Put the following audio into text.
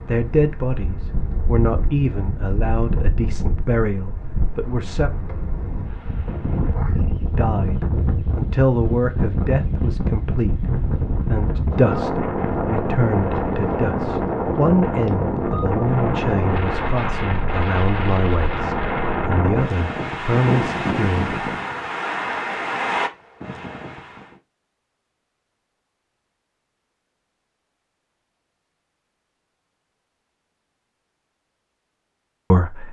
Their dead bodies were not even allowed a decent burial, but were died until the work of death was complete, and dust returned to dust. One end of a long chain was fastened around my waist, and the other firmly secured.